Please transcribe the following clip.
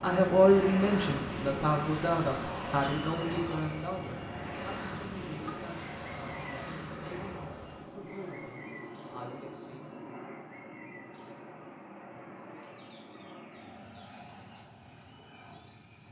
I have already mentioned that Taco Dada had an only grand lager. I recently made attempts at making a flavorful for both of them. I will exchange.